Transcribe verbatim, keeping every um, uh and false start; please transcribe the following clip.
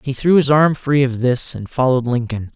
He threw his arm free of this and followed Lincoln.